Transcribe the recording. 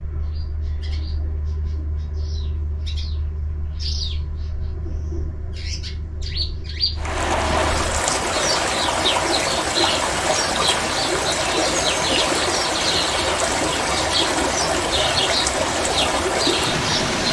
(no speech)